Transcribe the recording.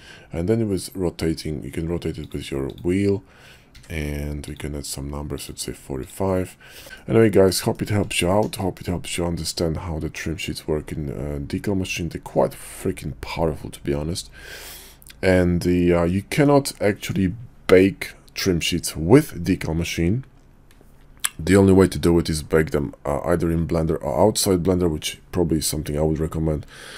And then with rotating, you can rotate it with your wheel, and we can add some numbers, let's say 45. Anyway guys, hope it helps you out, hope it helps you understand how the trim sheets work in Decal Machine. They're quite freaking powerful, to be honest. And you cannot actually bake trim sheets with Decal Machine. The only way to do it is bake them either in Blender or outside Blender, which probably is something I would recommend.